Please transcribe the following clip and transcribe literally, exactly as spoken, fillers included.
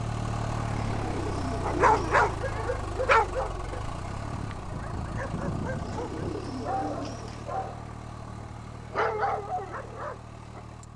(no speech)